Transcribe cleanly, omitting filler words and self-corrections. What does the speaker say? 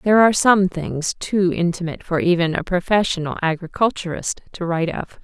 There are some things too intimate for even a professional agriculturist to write of.